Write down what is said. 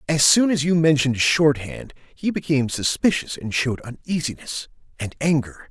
As soon as you mentioned shorthand, he became suspicious and showed uneasiness and anger.